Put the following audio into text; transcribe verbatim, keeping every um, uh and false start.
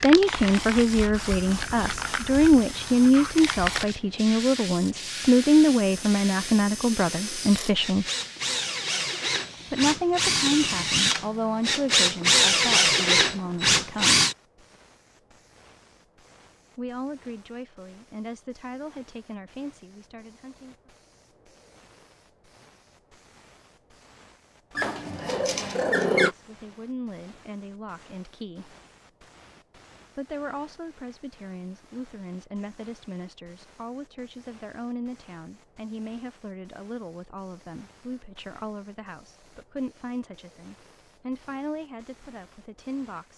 Then he came for his year of waiting to us, during which he amused himself by teaching the little ones, smoothing the way for my mathematical brother, and fishing. But nothing of the kind happened, although on two occasions I thought he was long to come. We all agreed joyfully, and as the title had taken our fancy, we started hunting. With a wooden lid and a lock and key. But there were also Presbyterians, Lutherans, and Methodist ministers, all with churches of their own in the town, and he may have flirted a little with all of them, blue pitcher all over the house, but couldn't find such a thing, and finally had to put up with a tin box